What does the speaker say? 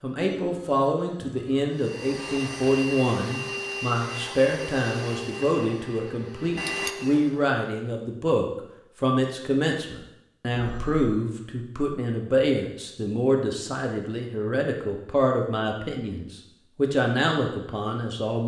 From April following to the end of 1841, my spare time was devoted to a complete rewriting of the book from its commencement, now proved to put in abeyance the more decidedly heretical part of my opinions, which I now look upon as almost